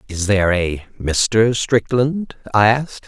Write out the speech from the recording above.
"Is there a Mr. Strickland?" I asked.